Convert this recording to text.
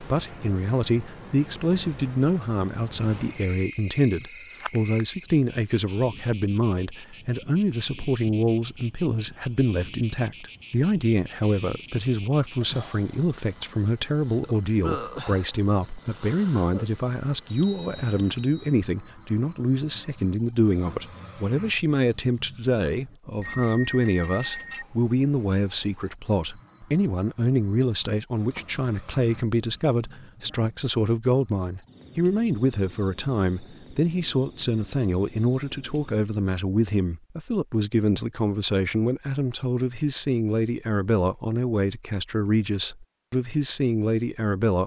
But in reality, the explosive did no harm outside the area intended, although 16 acres of rock had been mined and only the supporting walls and pillars had been left intact. The idea, however, that his wife was suffering ill effects from her terrible ordeal braced him up. But bear in mind that if I ask you or Adam to do anything, do not lose a second in the doing of it. Whatever she may attempt today, of harm to any of us, will be in the way of secret plot. Anyone owning real estate on which China clay can be discovered strikes a sort of gold mine. He remained with her for a time. Then he sought Sir Nathaniel in order to talk over the matter with him. A fillip was given to the conversation when Adam told of his seeing Lady Arabella on her way to Castra Regis.